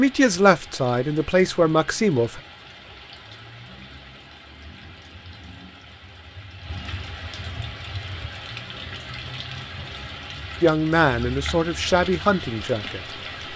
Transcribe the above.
Mitya's left side, in the place where Maximov young man in a sort of shabby hunting jacket.